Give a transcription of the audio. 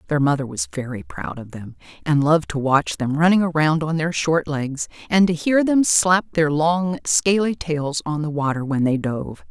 Their mother was very proud of them and loved to watch them running around on their short legs and to hear them slap their long, scaly tails on the water when they dove.